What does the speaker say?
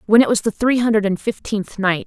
When it was the 315th night,